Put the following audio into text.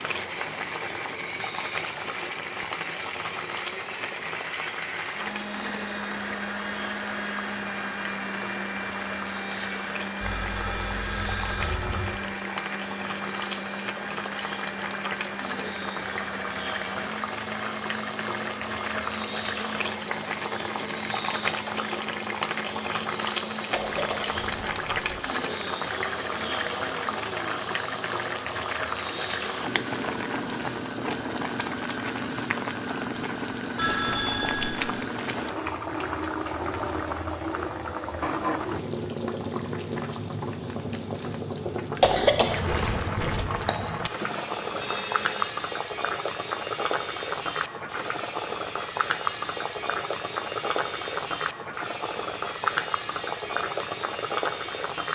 (no speech)